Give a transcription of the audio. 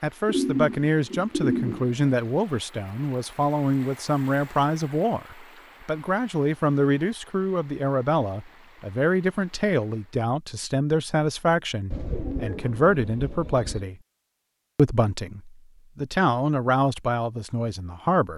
At first, the Buccaneers jumped to the conclusion that Wolverstone was following with some rare prize of war. But gradually, from the reduced crew of the Arabella, a very different tale leaked out to stem their satisfaction and convert it into perplexity. With Bunting. The town, aroused by all this noise in the harbor,